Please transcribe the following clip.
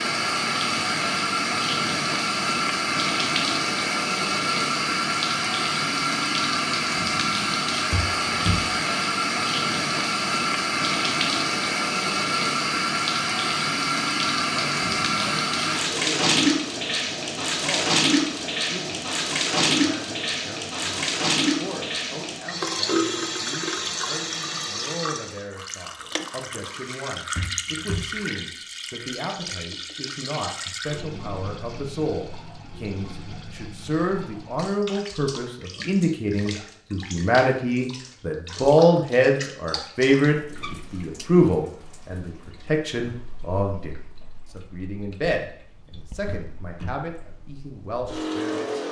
Objection 1. It would seem that the appetite is not a special power of the soul. Kings should serve the honorable purpose of indicating to humanity that bald heads are favored with the approval and the protection of dignity. So reading in bed. And second, my habit of eating Welsh rarebits